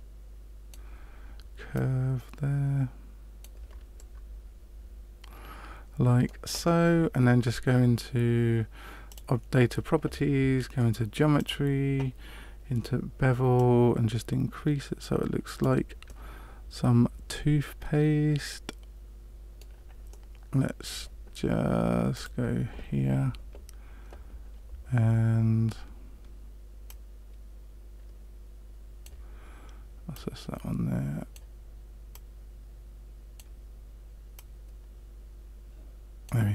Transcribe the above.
curve there, like so, and then just go into data properties, go into geometry, into bevel, and just increase it so it looks like some toothpaste. Let's just go here and what's this, that one there.